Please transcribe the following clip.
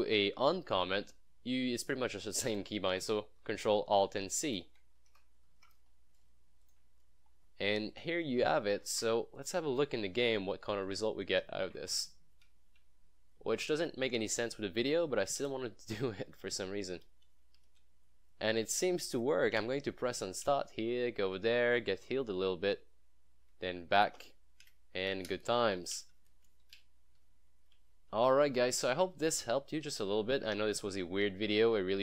a uncomment, it's pretty much just the same keybind, so Control Alt and C. And here you have it. So let's have a look in the game what kind of result we get out of this, which doesn't make any sense with the video, but I still wanted to do it for some reason. And it seems to work. I'm going to press on start here, go there, get healed a little bit, then back, and good times. Alright guys, so I hope this helped you just a little bit. I know this was a weird video, a really